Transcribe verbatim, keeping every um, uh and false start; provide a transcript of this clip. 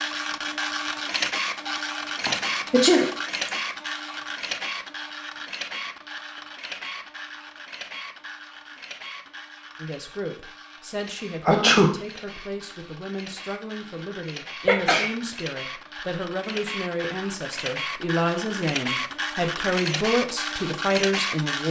Achoo. This group said she had come Achoo. to take her place with the women struggling for liberty in the same spirit that her revolutionary ancestor, Eliza Zane, had carried bullets to the fighters in the war.